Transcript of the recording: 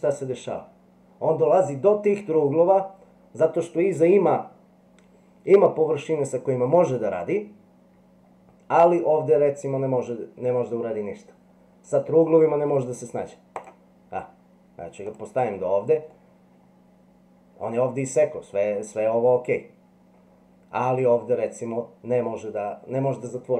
Šta se dešava? On dolazi do tih trouglova zato što iza ima površine sa kojima može da radi, ali ovde recimo ne može da uradi ništa. Sa trouglovima ne može da se snađe. Ja ću ga postavim do ovde. On je ovde isekao, sve je ovo ok. Ali ovde recimo ne može da zatvori.